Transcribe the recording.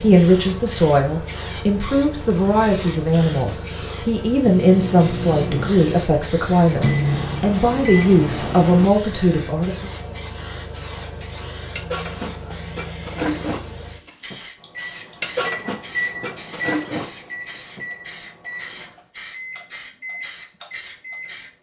He enriches the soil, improves the varieties of animals. He even in some slight degree affects the climate, and by the use of a multitude of artificial